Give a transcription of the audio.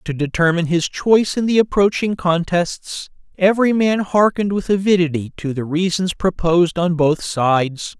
To determine his choice in the approaching contests, every man hearkened with avidity to the reasons proposed on both sides.